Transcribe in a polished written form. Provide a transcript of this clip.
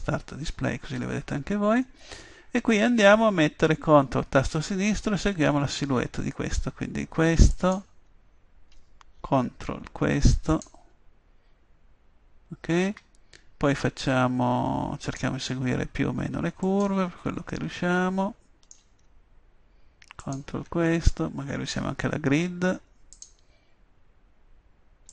Start Display, così le vedete anche voi. E qui andiamo a mettere CTRL tasto sinistro e seguiamo la silhouette di questo, quindi questo, CTRL questo, ok? Poi cerchiamo di seguire più o meno le curve, per quello che riusciamo, CTRL questo, magari usiamo anche la grid,